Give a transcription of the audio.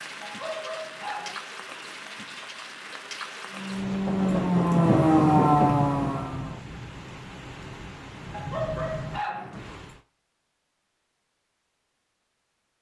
(no speech)